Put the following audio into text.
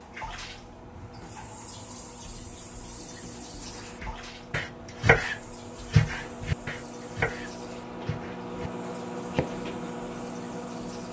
(no speech)